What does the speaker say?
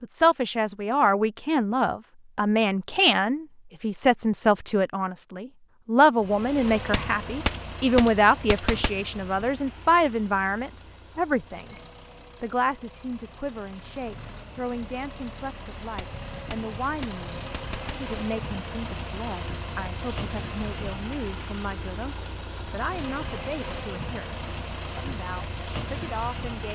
But selfish as we are, we can love. A man can, if he sets himself to it honestly, love a woman and make her happy, even without the appreciation of others, in spite of environment, everything. The glasses seemed to quiver and shake, throwing dancing flecks of light, and the wine in them didn't make him think of blood. I hope you have no ill news from my good uncle, but I am not the bait to a carrot. Buttoned out, took it off, and gave